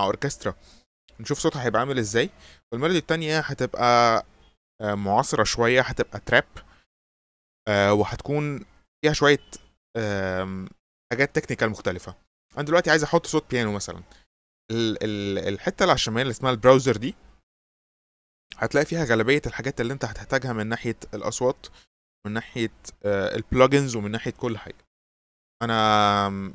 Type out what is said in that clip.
اوركسترا، نشوف صوتها هيبقى عامل ازاي. والميلودي التانية هتبقى معاصرة شوية، هتبقى تراب، وهتكون فيها شوية حاجات تكنيكال مختلفة. انا دلوقتي عايز احط صوت بيانو مثلا. الحتة اللي على الشمال اللي اسمها البراوزر دي هتلاقي فيها غالبية الحاجات اللي انت هتحتاجها من ناحية الاصوات، من ناحية البلوجنز، ومن ناحية كل حاجة. انا